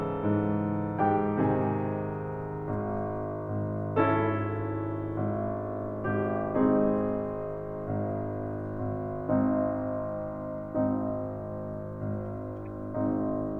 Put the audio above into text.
(no speech)